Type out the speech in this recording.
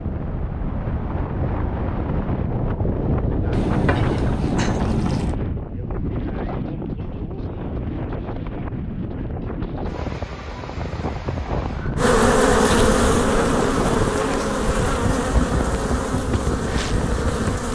(no speech)